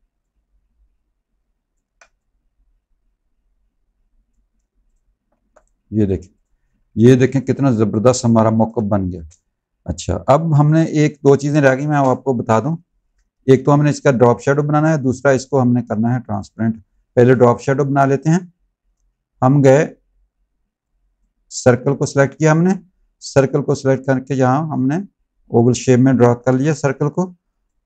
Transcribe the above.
ये देखें कितना ज़बरदस्त हमारा मौक़िफ़ बन गया। अच्छा, अब हमने एक दो चीज़ें रह गई, मैं आपको बता दूं। एक तो हमने इसका ड्रॉप शेडो बनाना है, दूसरा इसको हमने करना है ट्रांसपेरेंट। पहले ड्रॉप शेडो बना लेते हैं। हम गए, सर्कल को सिलेक्ट किया हमने, सर्कल को सिलेक्ट करके यहाँ हमने ओवल शेप में ड्रॉ कर लिया सर्कल को।